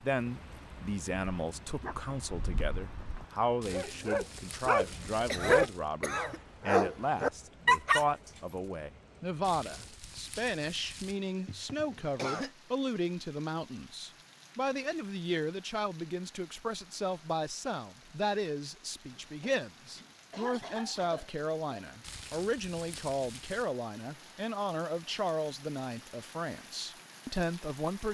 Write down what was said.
Then these animals took counsel together how they should contrive to drive away the robbers, and at last they thought of a way. Nevada, Spanish meaning snow-covered, alluding to the mountains. By the end of the year, the child begins to express itself by sound, that is, speech begins. North and South Carolina, originally called Carolina in honor of Charles IX of France. 1/10 of 1%